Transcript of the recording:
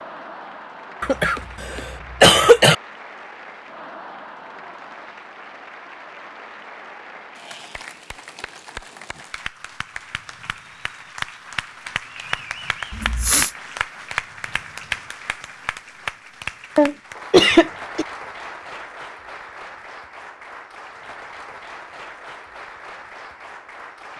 (no speech)